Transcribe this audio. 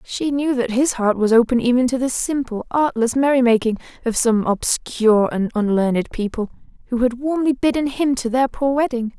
She knew that his heart was open even to the simple, artless merrymaking of some obscure and unlearned people, who had warmly bidden him to their poor wedding.